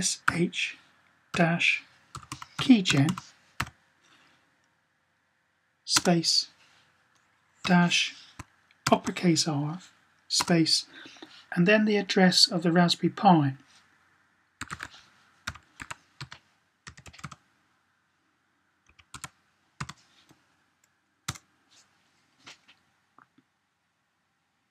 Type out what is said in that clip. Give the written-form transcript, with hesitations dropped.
sh-keygen space dash uppercase R space and then the address of the Raspberry Pi.